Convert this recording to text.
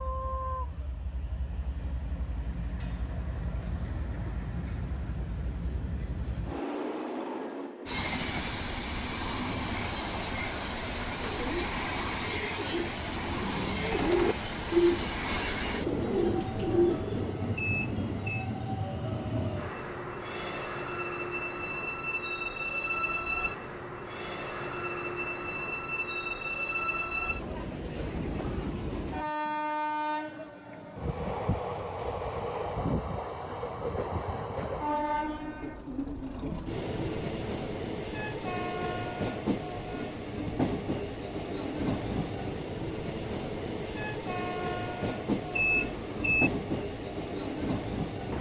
(no speech)